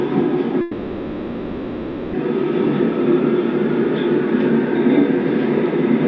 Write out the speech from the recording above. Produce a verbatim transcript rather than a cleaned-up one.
(no speech)